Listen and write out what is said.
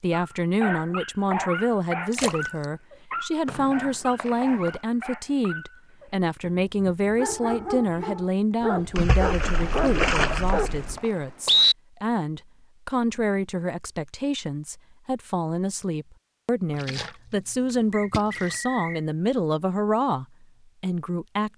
The afternoon on which Montraville had visited her, she had found herself languid and fatigued, and after making a very slight dinner had lain down to endeavor to recruit her exhausted spirits, and, contrary to her expectations, had fallen asleep. Ordinary that Susan broke off her song in the middle of a hurrah, and grew active.